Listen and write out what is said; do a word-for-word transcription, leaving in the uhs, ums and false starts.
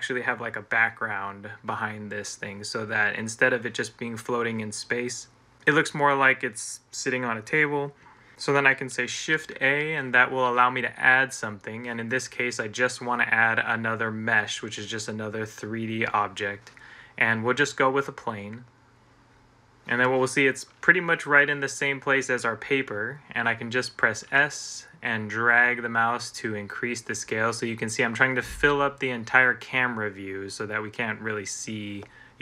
actually have like a background behind this thing so that instead of it just being floating in space, it looks more like it's sitting on a table. So then I can say Shift A and that will allow me to add something. And in this case, I just want to add another mesh, which is just another three D object. And we'll just go with a plane. And then what we'll see, it's pretty much right in the same place as our paper. And I can just press S and drag the mouse to increase the scale. So you can see I'm trying to fill up the entire camera view so that we can't really see